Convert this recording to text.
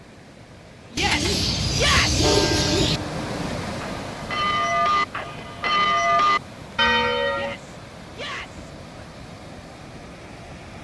Yes! Yes!